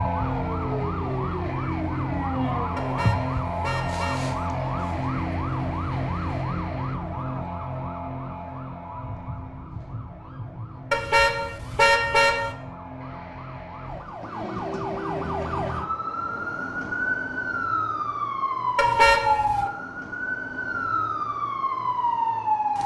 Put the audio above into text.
(no speech)